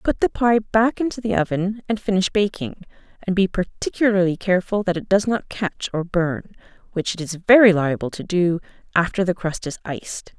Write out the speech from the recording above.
Put the pie back into the oven and finish baking, and be particularly careful that it does not catch or burn, which it is very liable to do after the crust is iced.